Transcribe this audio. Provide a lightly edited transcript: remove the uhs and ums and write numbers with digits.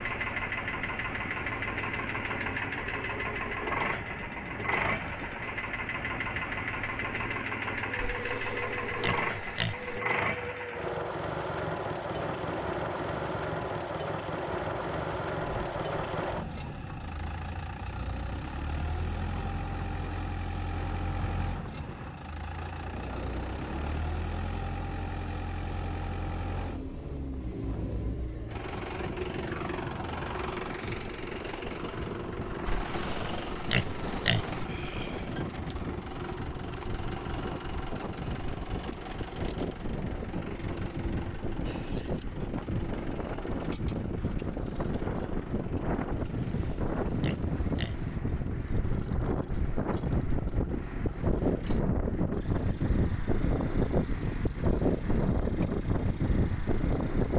(no speech)